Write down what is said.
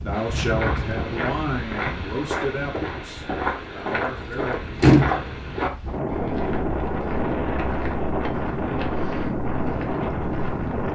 Thou shalt have wine, roasted apples. Thou art very good.